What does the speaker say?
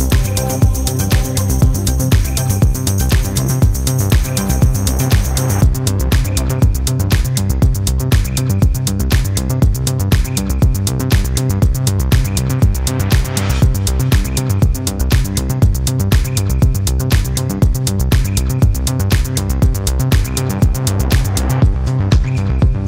(no speech)